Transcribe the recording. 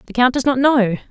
The Count does not know.